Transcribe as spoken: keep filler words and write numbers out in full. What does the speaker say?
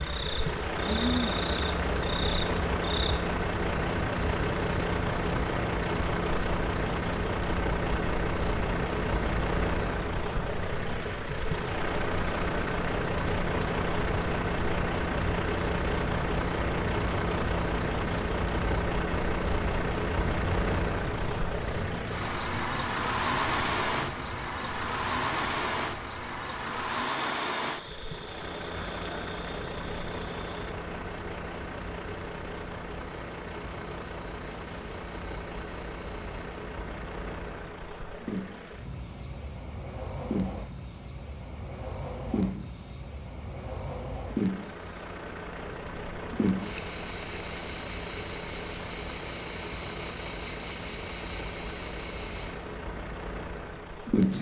(no speech)